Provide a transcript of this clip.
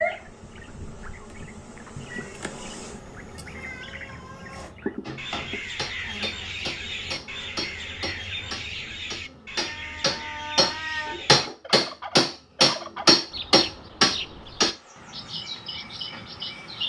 (no speech)